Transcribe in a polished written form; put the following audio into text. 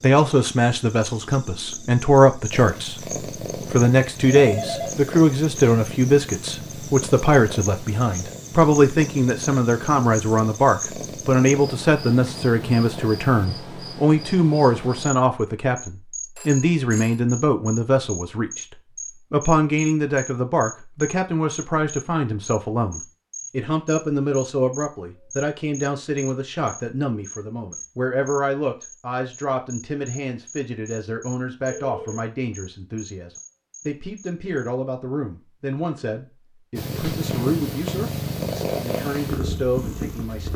They also smashed the vessel's compass and tore up the charts. For the next 2 days, the crew existed on a few biscuits, which the pirates had left behind, probably thinking that some of their comrades were on the bark, but unable to set the necessary canvas to return. Only 2 Moors were sent off with the captain, and these remained in the boat when the vessel was reached. Upon gaining the deck of the bark, the captain was surprised to find himself alone. It humped up in the middle so abruptly that I came down sitting with a shock that numbed me for the moment. Wherever I looked, eyes dropped and timid hands fidgeted as their owners backed off from my dangerous enthusiasm. They peeped and peered all about the room. Then one said, "Is Princess Heru with you, sir?" And turning to the stove and taking my stand.